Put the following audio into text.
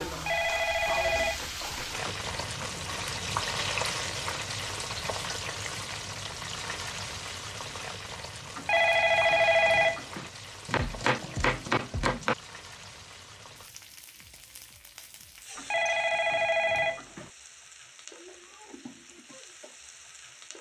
(no speech)